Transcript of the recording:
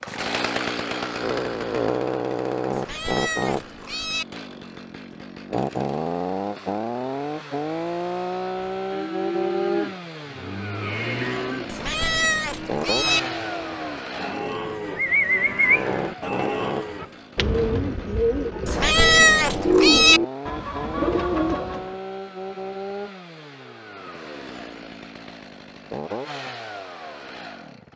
(no speech)